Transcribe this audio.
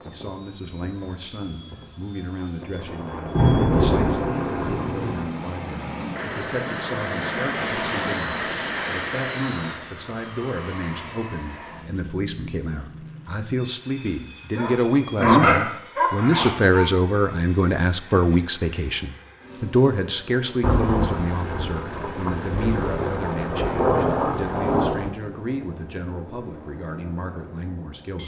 He saw Mrs. Langmore's son moving around the dressing room, decisively as he had moved around the library. The detective saw him start to proceed inward, but at that moment, the side door of the mansion opened, and the policeman came out. "I feel sleepy. Didn't get a wink last night. When this affair is over, I am going to ask for a week's vacation." The door had scarcely closed on the officer when the demeanor of the other man changed. Evidently, the stranger agreed with the general public regarding Margaret Langmore's guilt.